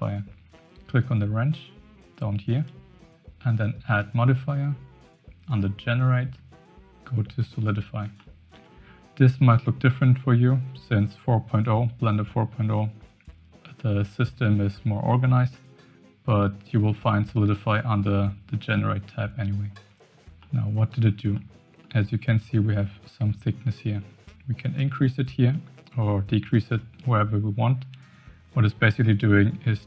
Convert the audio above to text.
So I click on the wrench down here and then add modifier. Under generate, go to solidify. This might look different for you since 4.0, Blender 4.0, the system is more organized, but you will find solidify under the generate tab anyway. Now what did it do? As you can see, we have some thickness here. We can increase it here or decrease it wherever we want. What it's basically doing is